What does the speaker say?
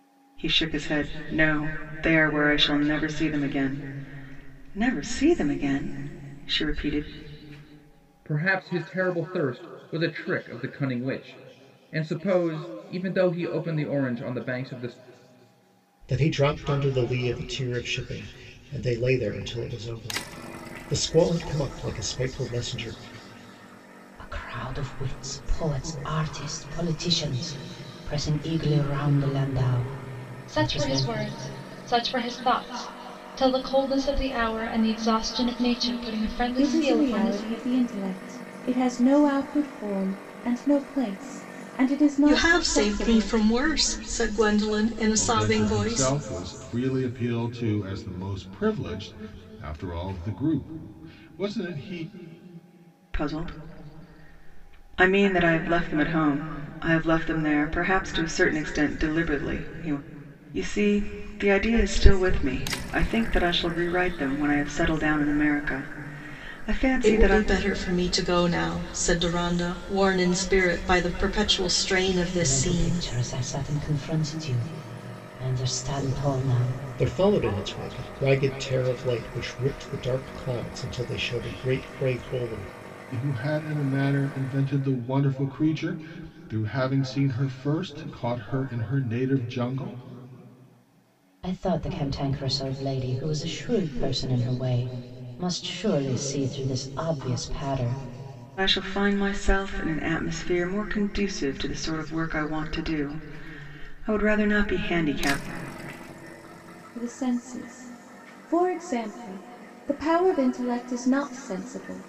He shook his head. "No, they are where I shall never see them again." "Never see them again?" she repeated. "Perhaps his terrible thirst was a trick of the cunning witch. And suppose, even though he opened the orange on the banks of this..." Then he dropped under the lee of a tier of shipping, and they lay there until it was over. The squall had come up like a spiteful messenger. A crowd of wits, poets, artists, politicians, pressing eagerly around the landau. Such were his words, such were his thoughts, till the coldness of the hour and the exhaustion of nature putting a friendly seal upon his... This is the reality of the intellect. It has no outward form and no place, and it is not... "You have saved me from worse," said Gwendolen in a sobbing voice. Himself was freely appealed to as the most privileged, after all, of the group. Wasn't it he... Puzzled. "I mean that I have left them at home. I have left them there, perhaps to a certain extent deliberately. You see, the idea is still with me. I think that I shall rewrite them when I have settled down in America. I fancy that it would be better for me to go now," said Deronda, worn in spirit by the perpetual strain of this scene. Picture as I sat and confronted you. I understand all now. There followed in its wake a ragged tear of light which ripped the dark clouds until they showed a great grey hole in it. "Who had in a manner invented the wonderful creature, through having seen her first, caught her in her native jungle?" I thought the cantankerous old lady, who was a shrewd person in her way, must surely see through this obvious patter. "I shall find myself in an atmosphere more conducive to the sort of work I want to do. I would rather not be handicapped." For the senses. For example, the power of intellect is not sensible.